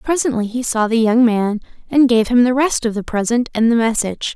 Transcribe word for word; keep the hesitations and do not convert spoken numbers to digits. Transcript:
Presently he saw the young man, and gave him the rest of the present and the message.